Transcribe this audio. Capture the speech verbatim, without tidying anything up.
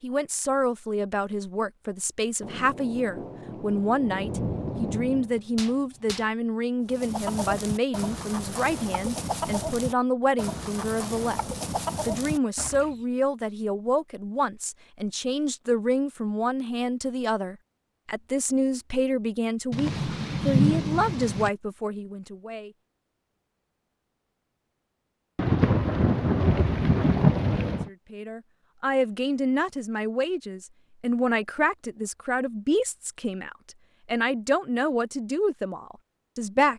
He went sorrowfully about his work for the space of half a year, when one night he dreamed that he moved the diamond ring given him by the maiden from his right hand and put it on the wedding finger of the left. The dream was so real that he awoke at once and changed the ring from one hand to the other. At this news, Peter began to weep, for he had loved his wife before he went away. Answered Peter, I have gained a nut as my wages, and when I cracked it this crowd of beasts came out, and I don't know what to do with them all. His back